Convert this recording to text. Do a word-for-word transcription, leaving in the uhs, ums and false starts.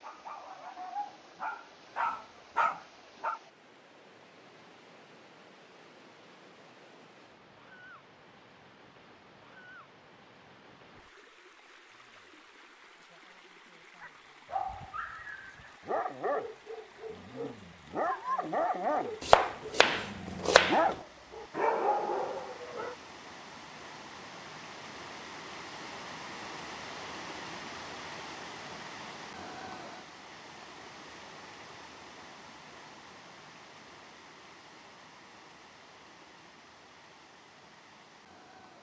(no speech)